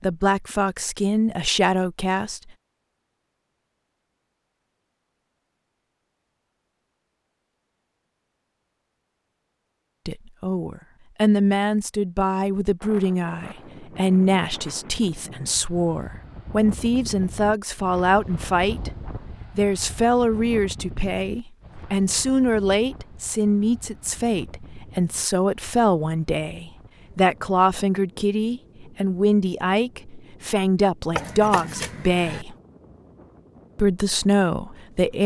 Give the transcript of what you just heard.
The black fox skin a shadow cast. It o'er, and the man stood by with a brooding eye, and gnashed his teeth and swore. When thieves and thugs fall out and fight, there's fell arrears to pay, and soon or late sin meets its fate, and so it fell one day. That claw-fingered Kitty and Windy Ike fanged up like dogs at bay. Bird the snow, the